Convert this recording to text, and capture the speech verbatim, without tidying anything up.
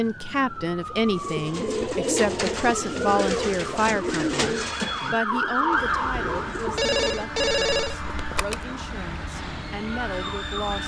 been captain of anything except the Crescent Volunteer Fire Company, but he owned the title because he collected votes, wrote insurance, and meddled with lawsuits.